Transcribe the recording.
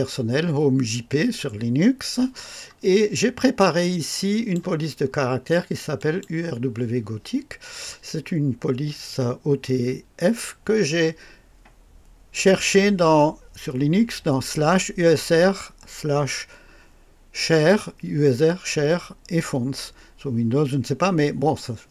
personnel HomeJP sur Linux, et j'ai préparé ici une police de caractère qui s'appelle URW-Gothic. C'est une police OTF que j'ai cherchée sur Linux dans /usr/share usr share et fonts. Sur Windows, je ne sais pas, mais bon,